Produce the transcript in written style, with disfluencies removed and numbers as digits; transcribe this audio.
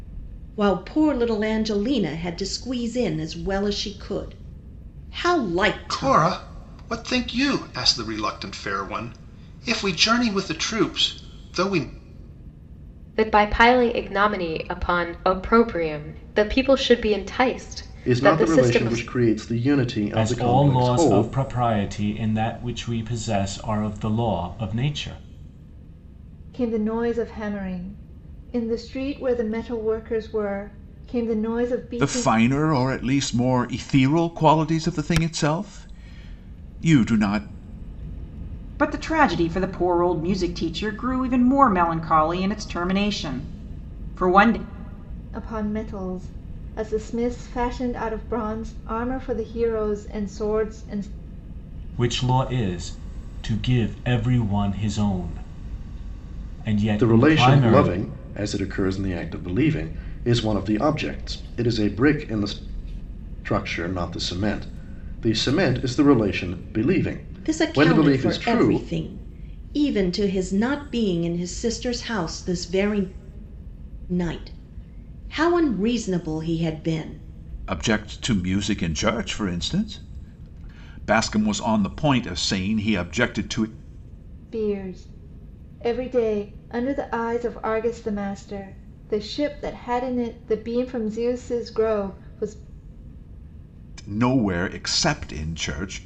while poor little Angelina had to squeeze in as well as she could. How like Tom! Cora, what think you? Asked the reluctant fair one. If we journey with the troops, though we... That by piling ignominy upon opprobrium, the people should be enticed. Is not the relation which creates the unity of the complex whole. As all laws of propriety in that which we possess are of the law of nature. Came the noise of hammering. In the street where the metal workers were, came the noise of beating... The finer, or at least more ethereal qualities of the thing itself? You do not... But the tragedy for the poor old music teacher grew even more melancholy in its termination. For one day... Upon metals, as the smiths fashioned out of bronze armor for the heroes and swords and... Which law is, to give every one his own. And yet the relation of loving, as it occurs in the act of believing, is one of the objects. It is a brick in the structure, not the cement. The cement is the relation believing. This accounted for everything, even to his not being in his sister's house this very night. How unreasonable he had been. Object to music in church, for instance. Bascom was on the point of saying he objected to it. Beers. Every day, under the eyes of Argus the Master, the ship that had in it the beam from Zeus's grove was... Nowhere except in church